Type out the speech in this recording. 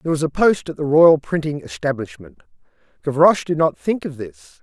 There was a post at the royal printing establishment. Gavroche did not think of this.